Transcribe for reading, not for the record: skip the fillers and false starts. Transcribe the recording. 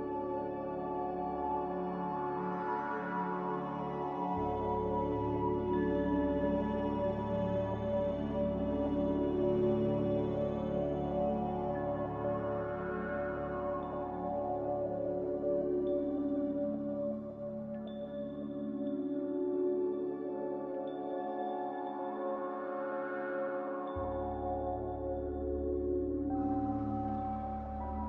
(no speech)